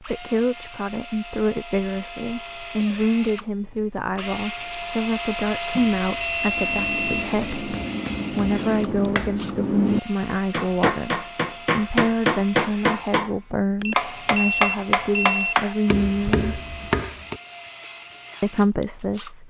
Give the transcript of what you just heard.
But Caleb caught it and threw it vigorously, and wounded him through the eyeball, so that the dart came out at the back of his head. Whenever I go against the wound, my eyes will water, and peradventure my head will burn, and I shall have a giddiness every new moon. I compass this,